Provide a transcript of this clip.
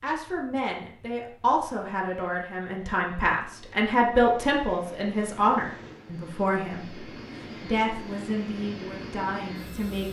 As for men, they also had adored him in time past, and had built temples in his honor before him. Death was indeed worth dying to make